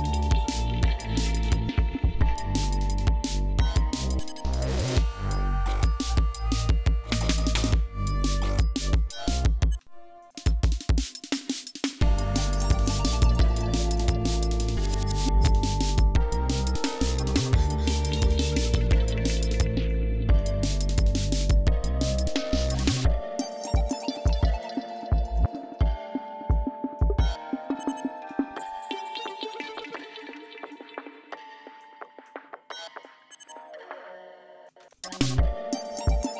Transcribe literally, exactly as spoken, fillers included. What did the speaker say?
(no speech)